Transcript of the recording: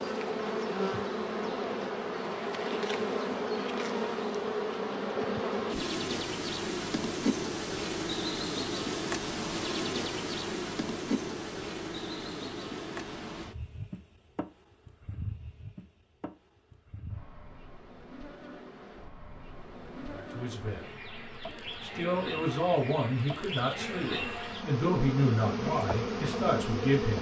To his bed. Still it was all one, he could not sleep, and though he knew not why, his thoughts would give him